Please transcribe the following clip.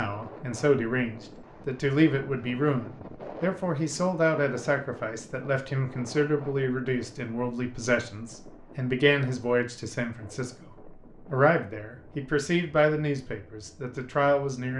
and so deranged, that to leave it would be ruin. Therefore he sold out at a sacrifice that left him considerably reduced in worldly possessions, and began his voyage to San Francisco. Arrived there, he perceived by the newspapers that the trial was near